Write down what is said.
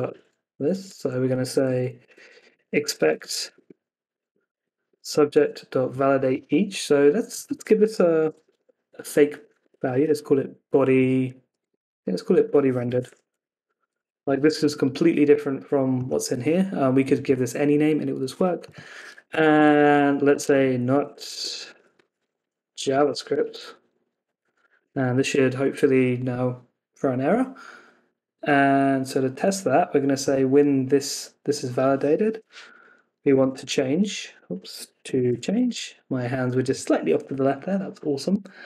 this. So we're going to say expect subject.validate each. So let's give this a fake value. Let's call it body. Let's call it body rendered. Like, this is completely different from what's in here. We could give this any name and it will just work. And let's say not JavaScript. And this should hopefully now throw an error. And so to test that, we're going to say when this is validated, we want to change, to change. My hands were just slightly off to the left there, that's awesome.